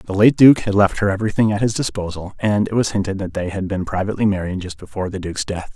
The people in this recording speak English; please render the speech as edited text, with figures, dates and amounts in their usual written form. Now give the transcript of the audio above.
The late Duke had left her everything at his disposal, and it was hinted that they had been privately married just before the Duke's death.